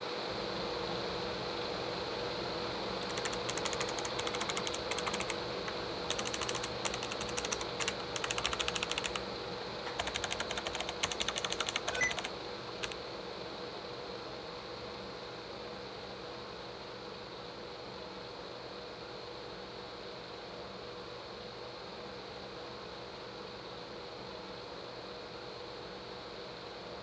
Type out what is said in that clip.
(no speech)